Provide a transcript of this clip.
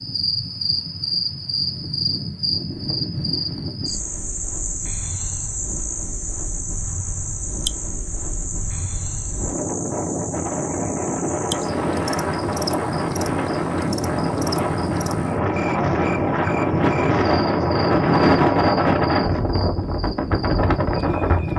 (no speech)